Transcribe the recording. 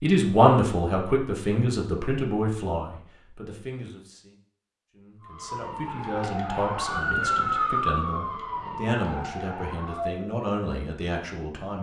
It is wonderful how quick the fingers of the printer boy fly, but the fingers of C can set up 50,000 types in an instant. Picked animal. The animal should apprehend a thing not only at the actual time